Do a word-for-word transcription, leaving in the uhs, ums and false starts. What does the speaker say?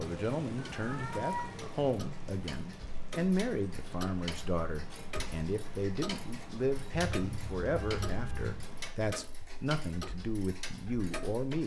The gentleman turned back home again and married the farmer's daughter. And if they didn't live happy forever after, that's nothing to do with you or me.